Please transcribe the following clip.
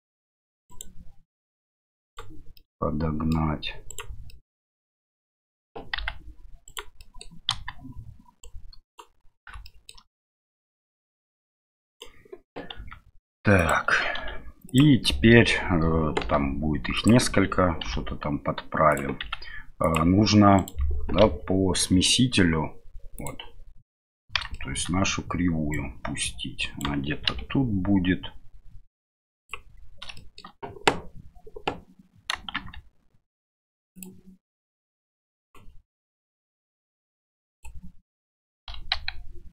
подогнать. Так, и теперь там будет их несколько, что-то там подправим. Нужно, да, по смесителю, вот, то есть нашу кривую пустить. Она где-то тут будет.